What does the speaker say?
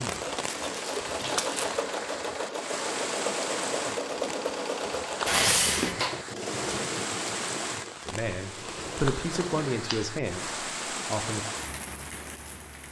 The man put a piece of money into his hand, offering